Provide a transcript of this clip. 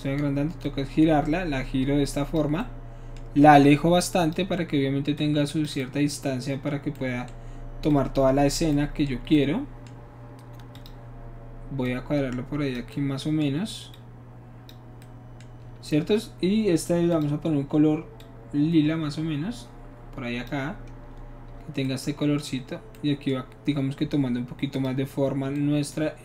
estoy agrandando, toca girarla, la giro de esta forma, la alejo bastante para que obviamente tenga su cierta distancia para que pueda tomar toda la escena que yo quiero. Voy a cuadrarlo por ahí aquí más o menos, ¿cierto? Y esta vamos a poner un color lila más o menos, por ahí acá, que tenga este colorcito, y aquí va, digamos que tomando un poquito más de forma nuestra